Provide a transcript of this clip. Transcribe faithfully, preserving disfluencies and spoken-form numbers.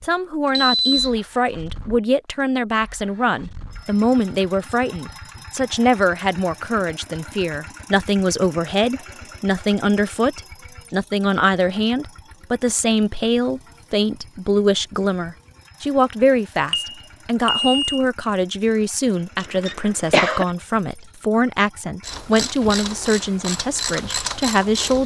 Some who are not easily frightened would yet turn their backs and run the moment they were frightened. Such never had more courage than fear. Nothing was overhead, nothing underfoot, nothing on either hand, but the same pale, faint, bluish glimmer. She walked very fast, and got home to her cottage very soon after the princess had gone from it. Foreign Accent went to one of the surgeons in Testbridge to have his shoulder